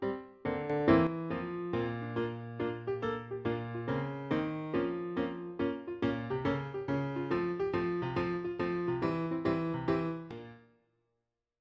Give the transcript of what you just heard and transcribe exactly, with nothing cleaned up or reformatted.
(no speech)